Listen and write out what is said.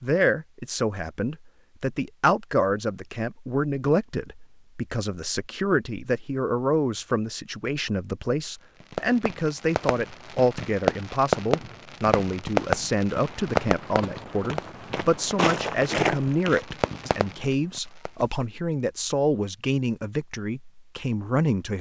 There, it so happened that the outguards of the camp were neglected because of the security that here arose from the situation of the place, and because they thought it altogether impossible not only to ascend up to the camp on that quarter, but so much as to come near it, and caves, upon hearing that Saul was gaining a victory, came running to him.